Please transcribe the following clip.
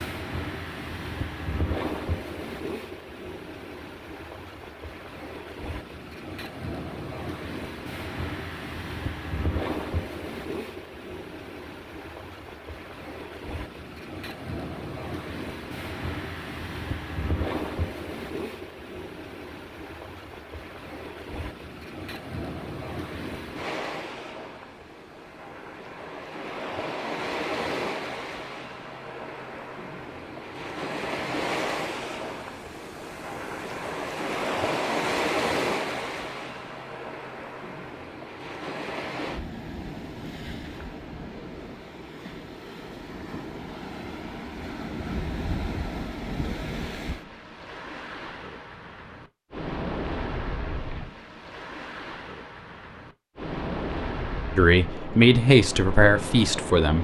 Made haste to prepare a feast for them.